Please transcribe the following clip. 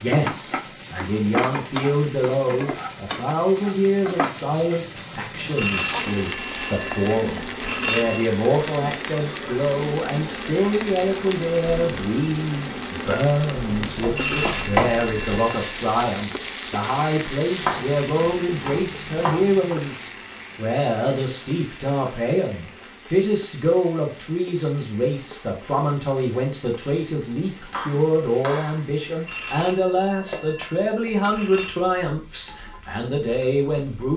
Yes, and in yon field below, 1,000 years of silence actions sleep before, where the immortal accents glow, and still the eloquent air breathes, burns with sister. There is the rock of triumph, the high place where gold embraced her heroes, where the steep Tarpeian, fittest goal of treason's race, the promontory whence the traitor's leap cured all ambition, and alas, the trebly 100 triumphs, and the day when